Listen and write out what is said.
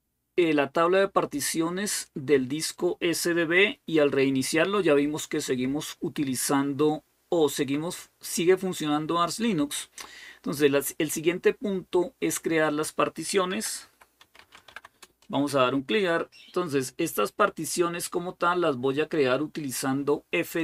la tabla de particiones del disco SDB y al reiniciarlo ya vimos que seguimos utilizando sigue funcionando Arch Linux. Entonces el siguiente punto es crear las particiones. Vamos a dar un clear. Entonces estas particiones como tal las voy a crear utilizando F